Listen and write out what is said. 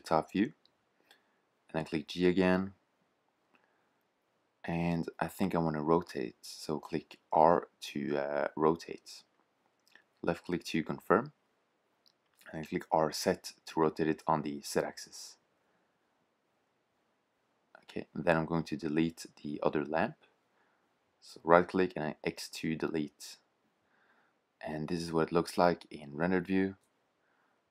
top view, and I click G again, and I think I want to rotate, so click R to rotate. Left click to confirm, and I click R set to rotate it on the Z axis. Okay, then I'm going to delete the other lamp. So right click and I X to delete. And this is what it looks like in rendered view.